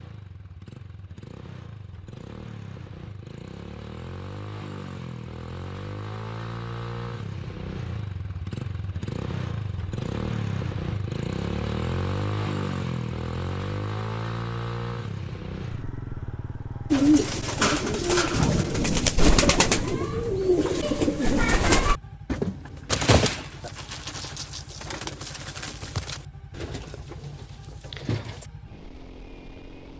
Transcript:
(no speech)